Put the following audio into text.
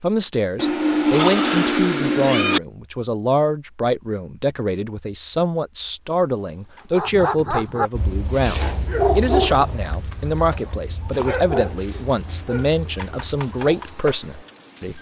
From the stairs, they went into the drawing room, which was a large, bright room decorated with a somewhat startling, though cheerful paper of a blue ground. It is a shop now, in the marketplace, but it was evidently once the mansion of some great personage